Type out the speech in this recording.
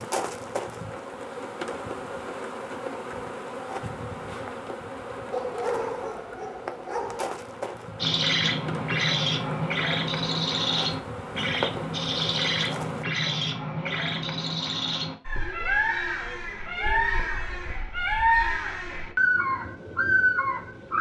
(no speech)